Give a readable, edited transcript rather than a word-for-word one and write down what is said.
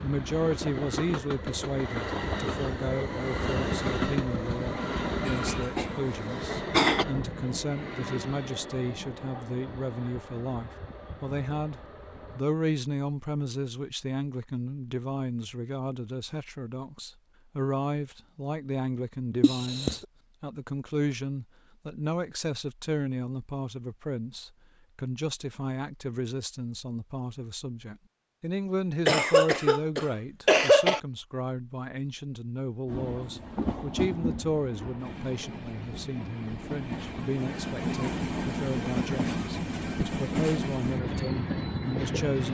The majority was easily persuaded to forego all thoughts of a penal law against the exclusionists, and to consent that His Majesty should have the revenue for life; for they had, though reasoning on premises which the Anglican divines regarded as heterodox, arrived, like the Anglican divines, at the conclusion that no excess of tyranny on the part of a prince can justify active resistance on the part of a subject. In England his authority, though great, was circumscribed by ancient and noble laws which even the Tories would not patiently have seen him infringe, being expected, preferred by James, to propose one at a time, and was chosen